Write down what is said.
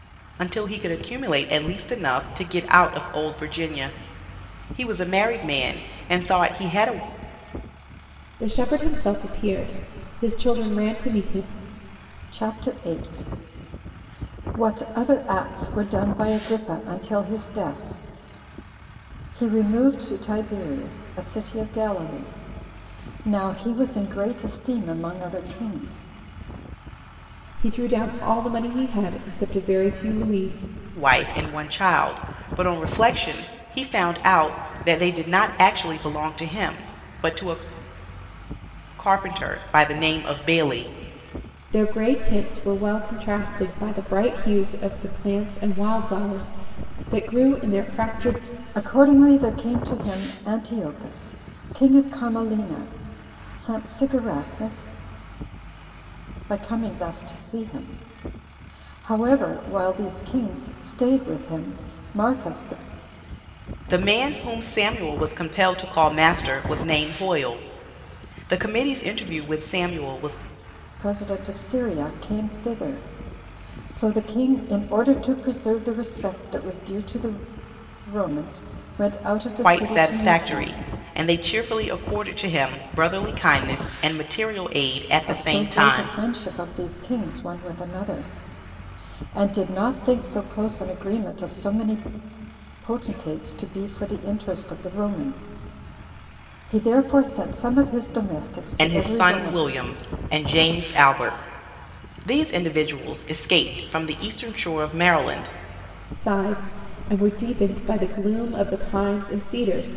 until he could accumulate at least enough to get out of Old Virginia. He was a married man and thought he had a... The shepherd himself appeared. His children ran to meet him. Chapter 8. What other acts were done by Agrippa until his death? He removed to Tiberias, a city of Galilee. Now he was in great esteem among other kings. He threw down all the money he had except a very few louis, wife and one child, but on reflection he found out that they did not actually belong to him, but to a carpenter by the name of Bailey. Their gray tints were well contrasted by the bright hues of the plants and wildflowers that grew in their fractured... Accordingly there came to him Antiochus, king of Carmelina, Sampsigerathnus, by coming thus to see him. However, while these kings stayed with him, Marcus, the man whom Samuel was compelled to call master, was named Hoyle. The committee's interview with Samuel was president of Syria, came thither. So the king, in order to preserve the respect that was due to the Romans, went out of the quite satisfactory, and they cheerfully accorded to him brotherly kindness and material aid at the same time. So friendship of these kings one with another, and did not think so close an agreement of so many potentates to be for the interest of the Romans. He therefore sent some of his domestics to and his son Roman, William and James Albert. These individuals escaped from the eastern shore of Maryland, sides, and were deepened by the gloom of the pines and cedars